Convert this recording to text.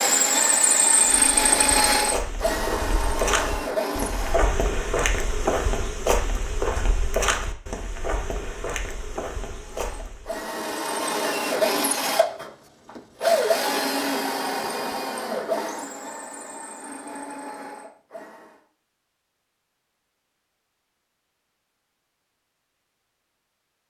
(no speech)